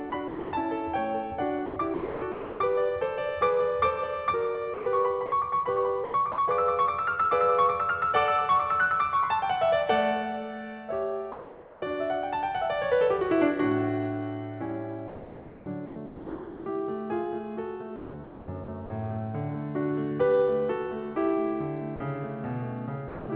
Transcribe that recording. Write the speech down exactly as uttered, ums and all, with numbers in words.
(no speech)